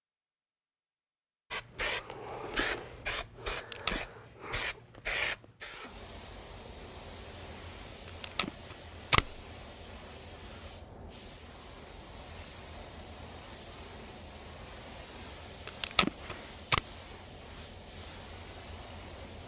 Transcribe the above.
(no speech)